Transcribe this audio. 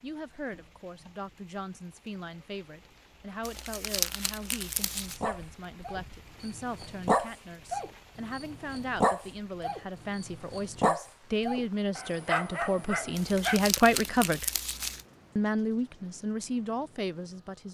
You have heard, of course, of Dr. Johnson's feline favorite, and how it fell ill, and how he, thinking his servants might neglect it, himself turned cat nurse, and having found out that the invalid had a fancy for oysters, daily administered them to poor Pussy until she had quite recovered manly weakness, and received all favours as but his